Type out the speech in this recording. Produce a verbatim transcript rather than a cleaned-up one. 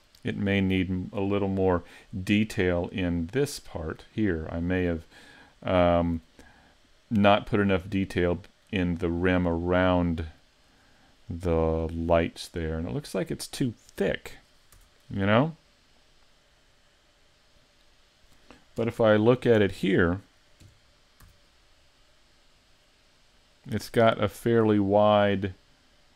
It may need a little more detail in this part here. I may have um, not put enough detail in the rim around the lights there, and it looks like it's too thick, you know? But if I look at it here, it's got a fairly wide